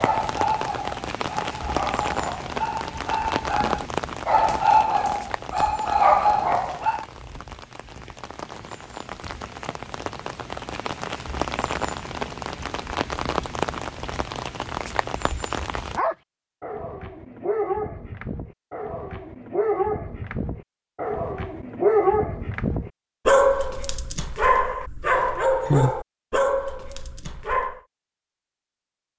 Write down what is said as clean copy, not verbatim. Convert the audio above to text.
(no speech)